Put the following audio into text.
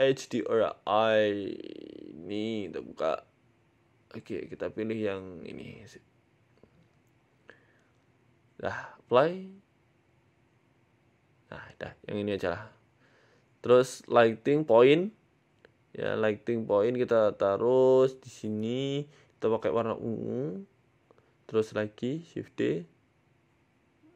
HD or I. Ini kita buka. Oke, kita pilih yang ini. Dah, apply. Nah, dah, yang ini aja lah. Terus lighting point. Ya, lighting point kita taruh di sini. Kita pakai warna ungu. Terus lagi shift D.